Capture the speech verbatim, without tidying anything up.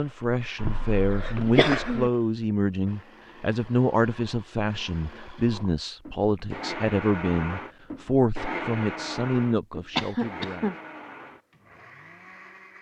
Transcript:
fresh and fair from winter's close emerging, as if no artifice of fashion, business, politics had ever been, forth from its sunny nook of sheltered grass.